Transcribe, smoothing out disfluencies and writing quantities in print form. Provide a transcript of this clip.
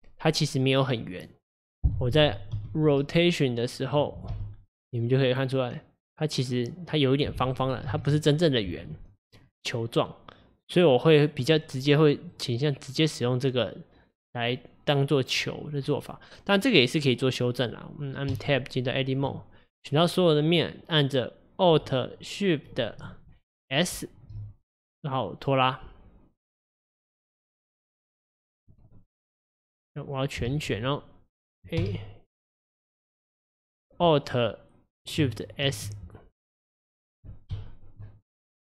它其实没有很圆。我在 rotation 的时候，你们就可以看出来，它其实它有一点方方的，它不是真正的圆球状，所以我会比较直接会倾向直接使用这个来当做球的做法。当然这个也是可以做修正啦。按 Tab 进到 Edit Mode， 选到所有的面，按着 Alt Shift S， 然后拖拉。我要全选哦。Alt Shift S，